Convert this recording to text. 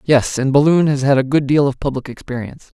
Yes, and Balloon has had a good deal of public experience.